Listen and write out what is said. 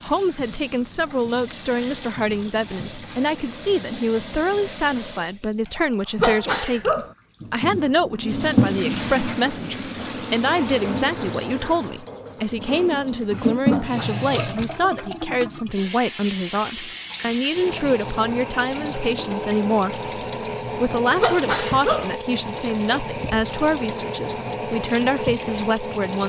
Holmes had taken several notes during Mr. Harding's evidence, and I could see that he was thoroughly satisfied by the turn which affairs were taking. "I had the note which you sent by the express messenger, and I did exactly what you told me." As he came out into the glimmering patch of light, we saw that he carried something white under his arm. "I needn't intrude upon your time and patience any more." With a last word of caution that he should say nothing as to our researches, we turned our faces westward once